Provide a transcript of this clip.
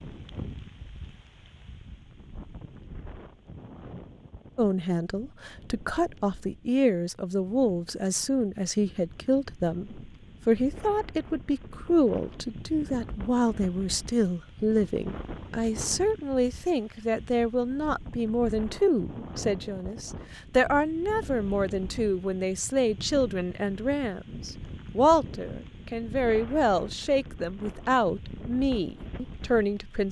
Phone handle to cut off the ears of the wolves as soon as he had killed them, for he thought it would be cruel to do that while they were still living. "I certainly think that there will not be more than 2, said Jonas. "There are never more than 2 when they slay children and rams. Walter can very well shake them without me," turning to Prince